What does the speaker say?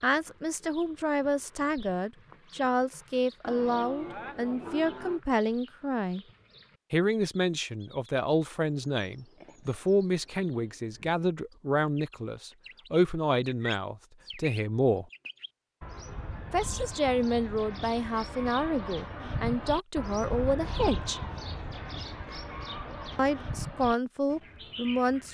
As Mr. Hoopdriver staggered, Charles gave a loud and fear-compelling cry. Hearing this mention of their old friend's name, the four Miss Kenwigses gathered round Nicholas, open-eyed and mouthed, to hear more. Festus Derriman rode by half an hour ago and talked to her over the hedge. Scornful remonstrance